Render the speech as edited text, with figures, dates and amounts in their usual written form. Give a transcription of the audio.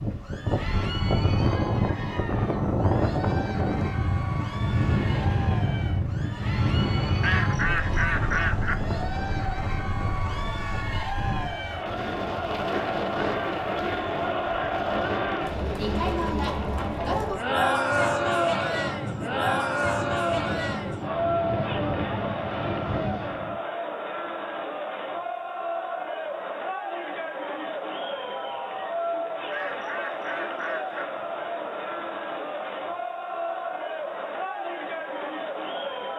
(no speech)